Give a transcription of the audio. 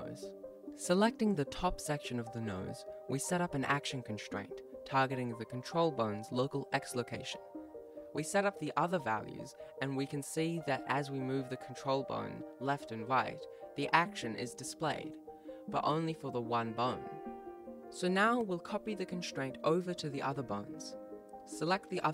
Selecting the top section of the nose, we set up an action constraint, targeting the control bone's local X location. We set up the other values, and we can see that as we move the control bone left and right, the action is displayed, but only for the one bone. So now we'll copy the constraint over to the other bones. Select the other